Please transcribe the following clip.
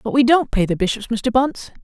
But we don't pay the bishops, Mr. Bunce.